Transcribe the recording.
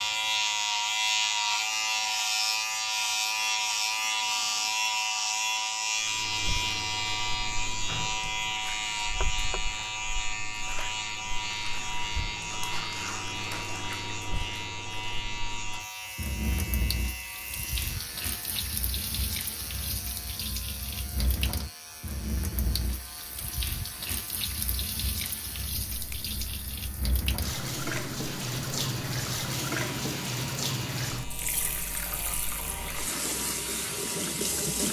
(no speech)